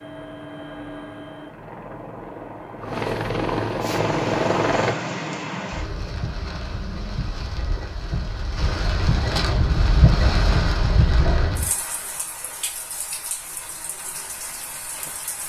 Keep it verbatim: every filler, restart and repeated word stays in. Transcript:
(no speech)